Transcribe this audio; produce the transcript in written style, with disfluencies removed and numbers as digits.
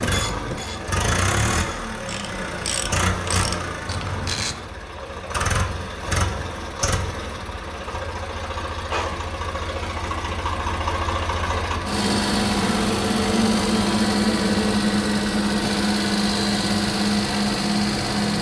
(no speech)